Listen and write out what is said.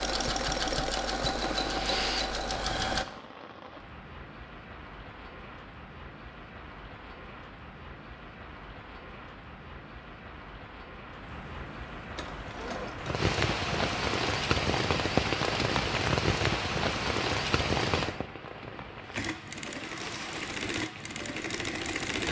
(no speech)